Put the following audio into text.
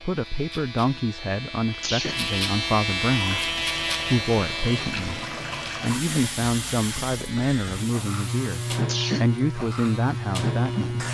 put a paper donkey's head unexpectedly on Father Brown, who bore it patiently, and even found some private manner of moving his ear, and Youth was in that house that night.